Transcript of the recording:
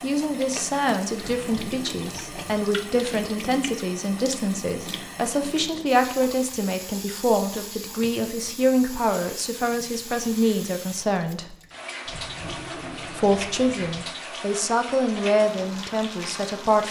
Using these sounds at different pitches and with different intensities and distances, a sufficiently accurate estimate can be formed of the degree of his hearing power so far as his present needs are concerned. Fourth children. They suckle and rear them in temples set apart